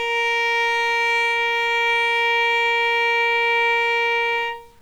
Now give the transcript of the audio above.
(no speech)